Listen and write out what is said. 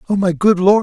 Oh, my good Lord.